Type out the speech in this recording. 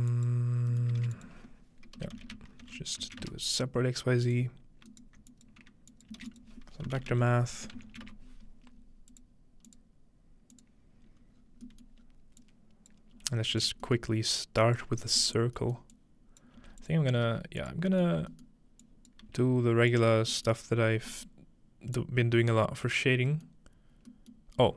Yeah, just do a separate XYZ. Some vector math. And let's just quickly start with a circle. I think I'm gonna do the regular stuff that I've been doing a lot for shading. Oh,